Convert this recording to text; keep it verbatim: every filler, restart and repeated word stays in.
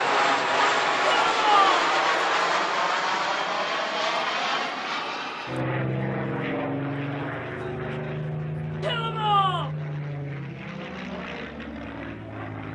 (no speech)